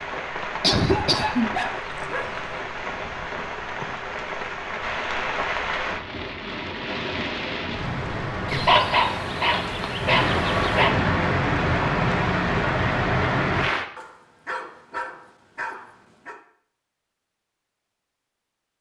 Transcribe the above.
(no speech)